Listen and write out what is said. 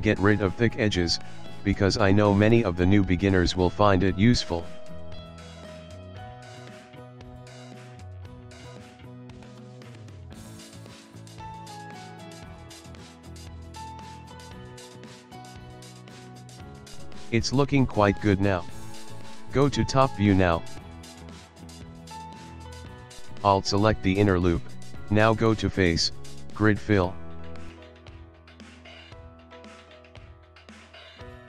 Get rid of thick edges, because I know many of the new beginners will find it useful. It's looking quite good now. Go to top view now. Alt select the inner loop, now go to face, grid fill.